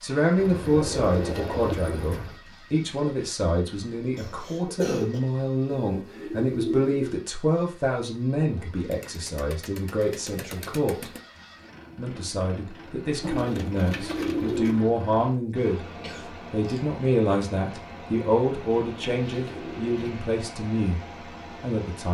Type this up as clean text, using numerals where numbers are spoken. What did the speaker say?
Surrounding the four sides of the quadrangle, each one of its sides was nearly 1/4 of a mile long, and it was believed that 12,000 men could be exercised in the great central court. Men decided that this kind of nurse would do more harm than good. They did not realise that the old order changeth, yielding place to new, and at the time